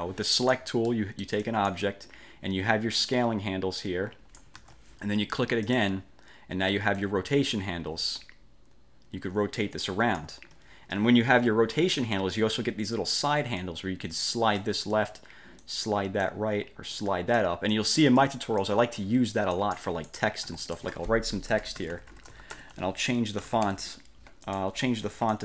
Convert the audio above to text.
With the select tool, you take an object and you have your scaling handles here, and then you click it again, and now you have your rotation handles. You could rotate this around. And when you have your rotation handles, you also get these little side handles where you could slide this left, slide that right, or slide that up. And you'll see in my tutorials, I like to use that a lot for like text and stuff. Like I'll write some text here, and I'll change the font. I'll change the font